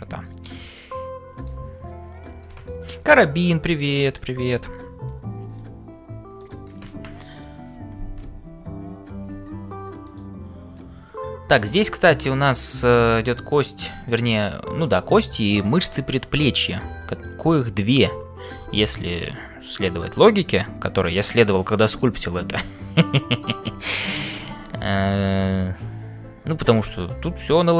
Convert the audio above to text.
Карабин, привет, привет. Так, здесь, кстати, у нас идет кость, вернее, ну да, кость и мышцы предплечья, коих две, если следовать логике, которой я следовал, когда скульптил это. Ну, потому что тут все аналогично.